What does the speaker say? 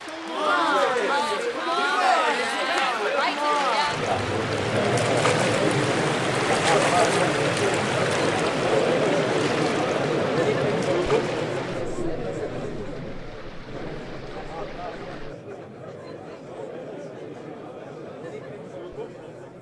(no speech)